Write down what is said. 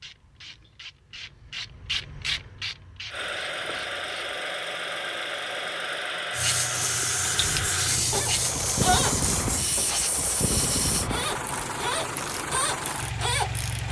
(no speech)